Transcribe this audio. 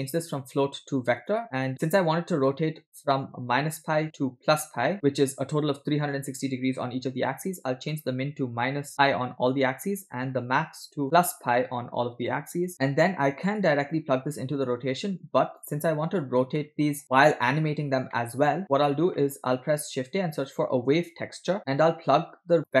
change this from float to vector. And since I wanted to rotate from -pi to +pi, which is a total of 360 degrees on each of the axes, I'll change the min to -pi on all the axes and the max to +pi on all of the axes. And then I can directly plug this into the rotation, but since I want to rotate these while animating them as well, what I'll do is I'll press Shift A and search for a wave texture, and I'll plug the